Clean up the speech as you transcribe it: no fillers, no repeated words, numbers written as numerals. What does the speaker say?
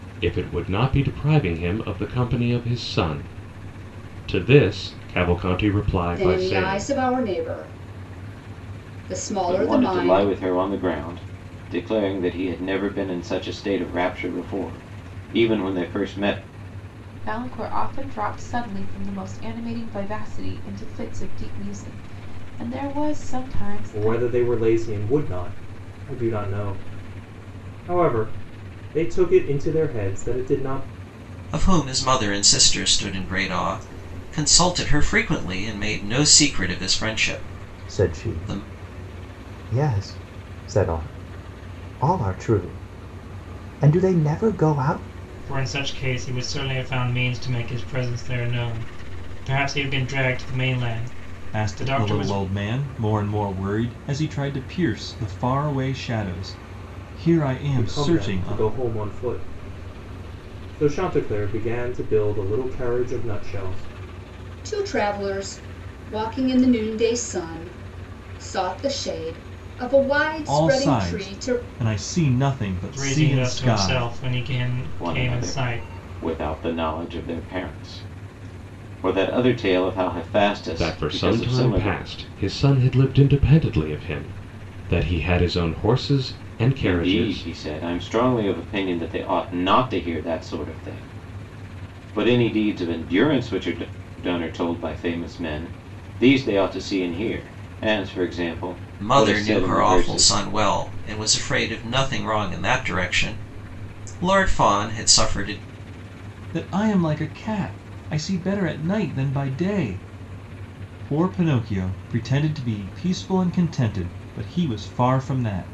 if it would not be depriving him of the company of his son. To this Cavalcanti replied by saying, in the eyes of our neighbor, the smaller the mind, wanted to lie with her on the ground, declaring that he had never been in such a state of rapture before, even when they first met. Valancourt often dropped suddenly from the most animating vivacity into fits of deep musing, and there was sometimes... Whether they were lazy and would not, I do not know. However, they took it into their heads that it did not... Of whom his mother and sister stood in great awe, consulted her frequently, and made no secret of his friendship. Said she. Yes, said all are true. And do they never go out? For in such case he would certainly have found means to make his presence there known. Perhaps he had been dragged to the mainland. Asked the doctor. The little old man, more and more worried, as he tried to pierce the far-away shadows. Here I am searching to go home on foot. So Chanticleer began to build a little carriage of nutshells. 2 travelers, walking in the noonday sun, sought the shade of a wide-spreading tree to... And I see nothing but sea and sky. To himself when he came in sight. Without the knowledge of their parents. Or that other tale of how Hephaestus... That for some time past, his son had lived independently of him. That he had his own horses and carriages. Indeed, he said, I am strongly of opinion that they ought not to hear that sort of thing. But any deeds of endurance which are done or told by famous men, these they ought to see and hear. As, for example... Mother knew her awful son well, and was afraid of nothing wrong in that direction. Lord Fawn had suffered it. That I am like a cat. I see better at night than by day. Poor Pinocchio pretended to be peaceful and contented, but he was far from that.